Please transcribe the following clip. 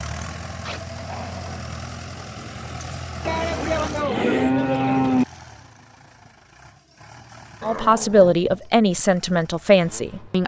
Possibility of any sentimental fancy.